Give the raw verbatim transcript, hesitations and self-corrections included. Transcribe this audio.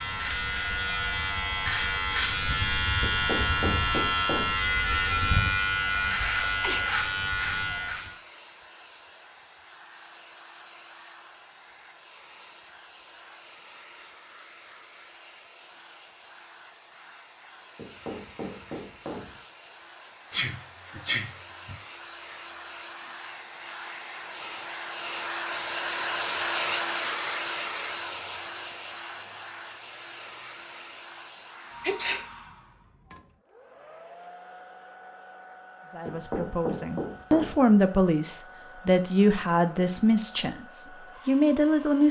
As I was proposing, inform the police that you had this mischance. You made a little mis